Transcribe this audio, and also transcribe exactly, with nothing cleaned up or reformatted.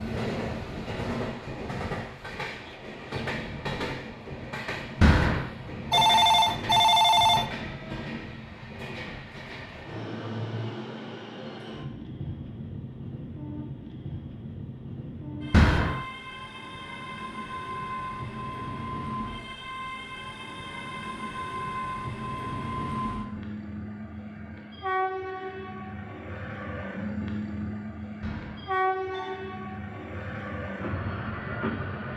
(no speech)